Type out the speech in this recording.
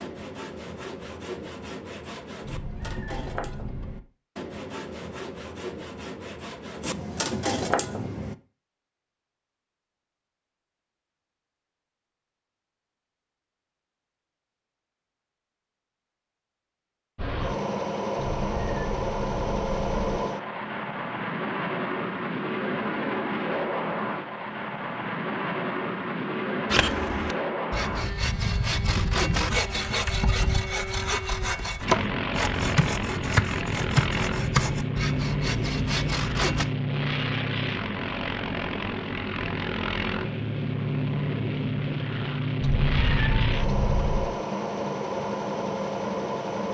(no speech)